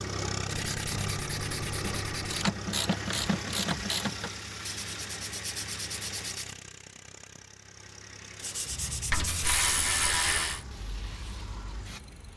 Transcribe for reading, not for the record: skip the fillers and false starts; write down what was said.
(no speech)